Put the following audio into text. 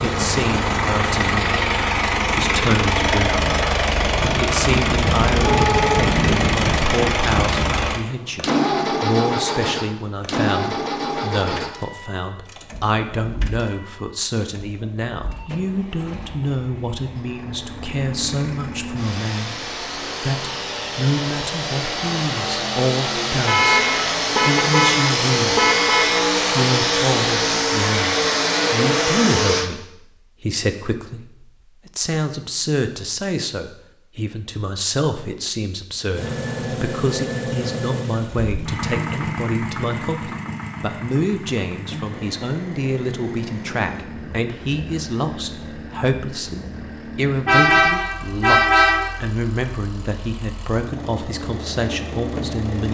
It seemed after me was turned round. It seemed that I already had my poor powers of apprehension, more especially when I I don't know for certain even now. You don't know what it means to care so much for a man that, no matter what he is or does, he loves you really. You're all right. You do love me, he said quickly. It sounds absurd to say so. Even to myself it seems absurd, because it is not my way to take anybody into my confidence, but move James from his own dear little beaten track, and he is lost, hopelessly, irrevocably lost. And remembering that he had broken off his conversation almost in the